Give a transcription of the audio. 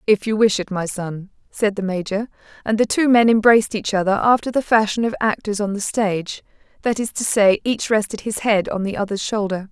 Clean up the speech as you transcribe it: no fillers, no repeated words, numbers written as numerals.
"If you wish it, my son," said the Major, and the two men embraced each other after the fashion of actors on the stage, that is to say, each rested his head on the other's shoulder.